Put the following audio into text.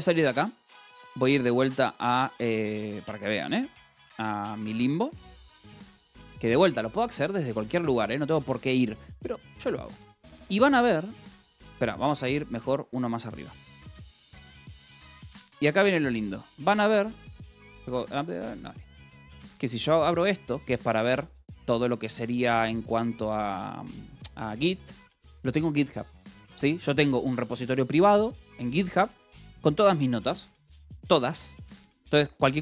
salir de acá. Voy a ir de vuelta a... para que vean, a mi limbo. Que de vuelta lo puedo acceder desde cualquier lugar, no tengo por qué ir. Pero yo lo hago. Y van a ver... Espera, vamos a ir mejor uno más arriba. Y acá viene lo lindo. Van a ver... No, que si yo abro esto, que es para ver todo lo que sería en cuanto a Git, lo tengo en GitHub. ¿Sí? Yo tengo un repositorio privado en GitHub con todas mis notas. Todas. Entonces, cualquier